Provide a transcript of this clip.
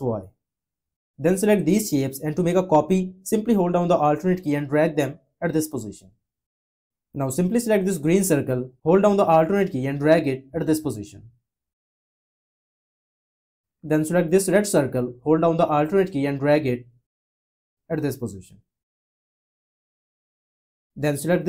Y. Then select these shapes, and to make a copy, simply hold down the alternate key and drag them at this position. Now simply select this green circle, hold down the alternate key and drag it at this position. Then select this red circle, hold down the alternate key and drag it at this position. Then select